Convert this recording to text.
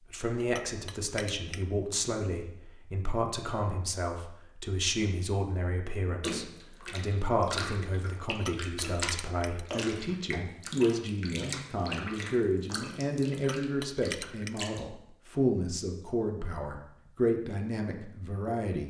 But from the exit of the station he walked slowly, in part to calm himself, to assume his ordinary appearance, and in part to think over the comedy he was going to play. As a teacher, he was genial, kind, encouraging, and in every respect a model. Fullness of chord power, great dynamic variety,